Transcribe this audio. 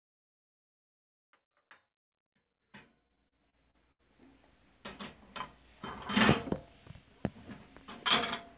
(no speech)